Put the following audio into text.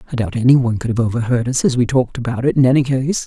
I doubt anyone could have overheard us as we talked about it in any case.